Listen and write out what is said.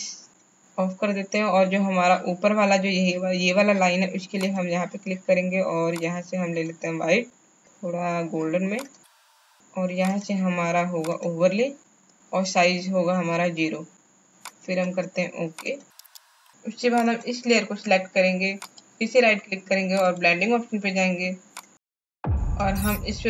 Of कर देते हैं। और जो हमारा ऊपर वाला जो ये वाला लाइन है उसके लिए हम यहाँ पे क्लिक करेंगे और यहाँ से हम ले लेते हैं वाइट थोड़ा गोल्डन में, और यहाँ से हमारा होगा ओवरले और साइज होगा हमारा 0। फिर हम करते हैं ओके। उसके बाद हम इस लेयर को सिलेक्ट करेंगे, फिर से राइट क्लिक करेंगे और ब्लेंडिंग ऑप्शन पे जाएंगे और हम इस पे